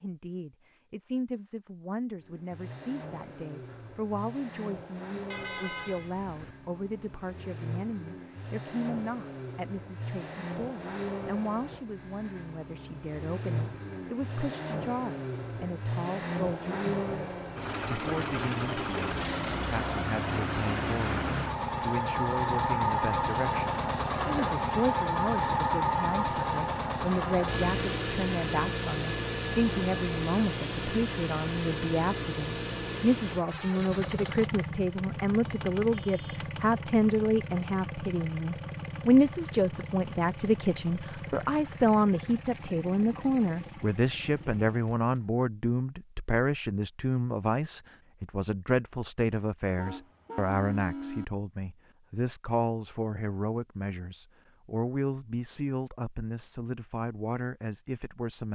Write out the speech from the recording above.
Indeed, it seemed as if wonders would never cease that day, for while rejoicings were still loud over the departure of the enemy, there came a knock at Mrs. Tracy's door, and while she was wondering whether she dared open it, it was pushed ajar, and a tall soldier entered. Before digging into the enemy, the captain had to obtain orders to ensure working in the best direction. It was a joyful hour for the good townspeople when the Red Jacobs turned their backs on them, thinking every moment that the Patriot army would be after them. Mrs. Ralston went over to the Christmas table and looked at the little gifts half tenderly and half pityingly. When Mrs. Joseph went back to the kitchen, her eyes fell on the heaped-up table in the corner. Were this ship and everyone on board doomed to perish in this tomb of ice? It was a dreadful state of affairs for Aronnax, he told me. This calls for heroic measures, or we'll be sealed up in this solidified water as if it were cement.